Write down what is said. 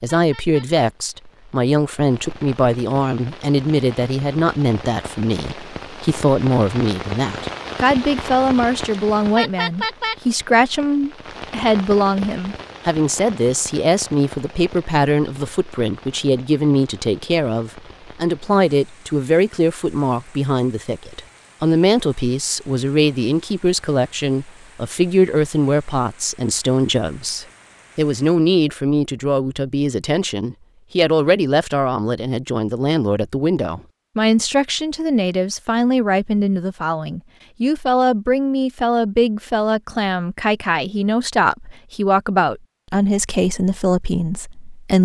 As I appeared vexed, my young friend took me by the arm and admitted that he had not meant that for me. He thought more of me than that. God big fella marster belong white man. He scratch him, head belong him. Having said this, he asked me for the paper pattern of the footprint which he had given me to take care of, and applied it to a very clear footmark behind the thicket. On the mantelpiece was arrayed the innkeeper's collection of figured earthenware pots and stone jugs. There was no need for me to draw Rouletabille's attention. He had already left our omelette and had joined the landlord at the window. My instruction to the natives finally ripened into the following. You fella, bring me fella, big fella, clam, kai kai. He no stop. He walk about. On his case in the Philippines.